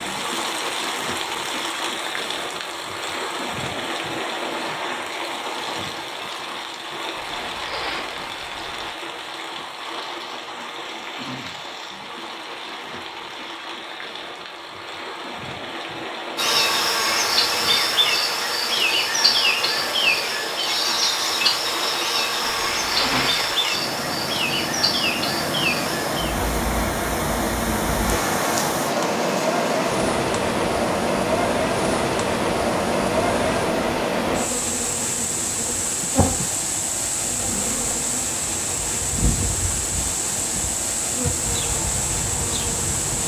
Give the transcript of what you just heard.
(no speech)